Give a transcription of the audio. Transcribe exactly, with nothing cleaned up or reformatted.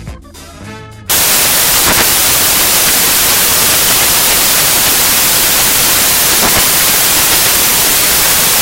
(no speech)